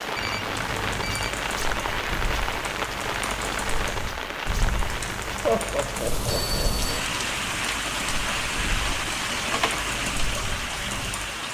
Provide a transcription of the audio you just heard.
(no speech)